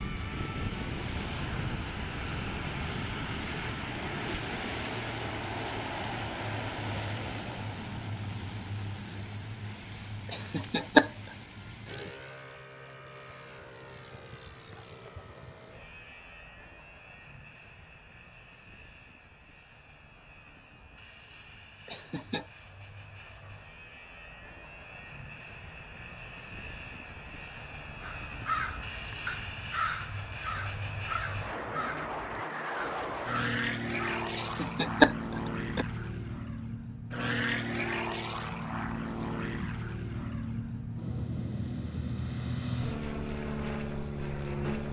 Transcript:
(no speech)